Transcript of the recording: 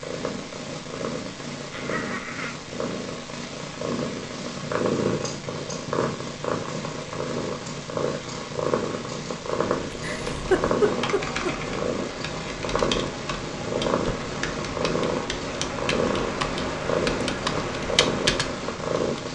(no speech)